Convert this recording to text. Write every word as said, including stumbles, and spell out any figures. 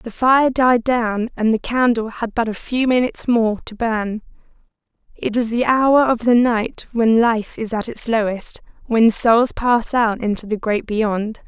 The fire died down, and the candle had but a few minutes more to burn. It was the hour of the night when life is at its lowest, when souls pass out into the great beyond.